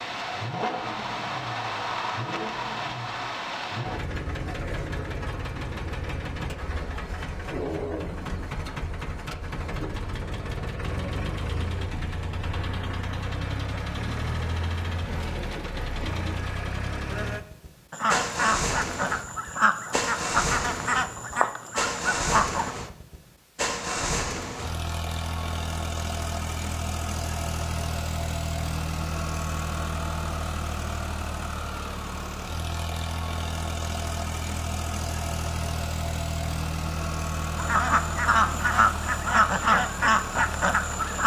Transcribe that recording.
(no speech)